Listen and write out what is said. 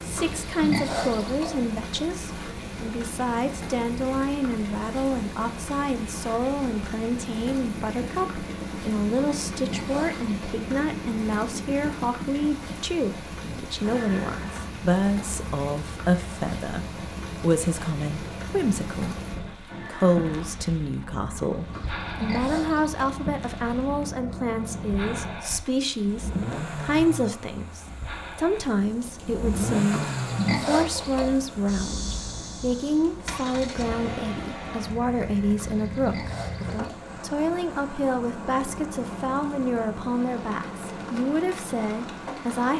6 kinds of clovers and vetches, and besides dandelion and rattle and oxeye and sorrel and plantain and buttercup, and a little stitchwort and pignut and mouse-ear, hawkweed, chew, which nobody wants. Birds of a feather, was his comment. Whimsical. Coals to Newcastle. Madam How's alphabet of animals and plants is species, kinds of things. Sometimes it would seem force runs round, making solid ground eddy as water eddies in a brook, toiling uphill with baskets of foul manure upon their backs. You would have said, as I